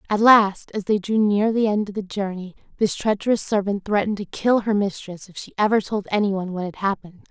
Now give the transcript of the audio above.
At last, as they drew near the end of the journey, this treacherous servant threatened to kill her mistress if she ever told anyone what had happened.